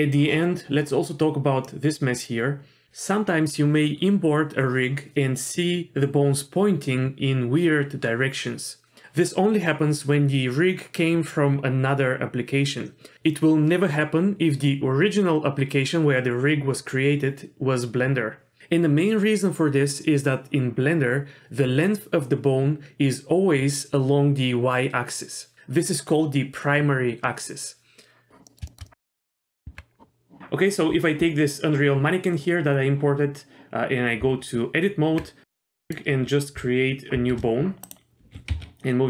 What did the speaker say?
At the end, let's also talk about this mess here. Sometimes you may import a rig and see the bones pointing in weird directions. This only happens when the rig came from another application. It will never happen if the original application where the rig was created was Blender. And the main reason for this is that in Blender, the length of the bone is always along the y-axis. This is called the primary axis. Okay, so if I take this Unreal Mannequin here that I imported and I go to edit mode and just create a new bone and move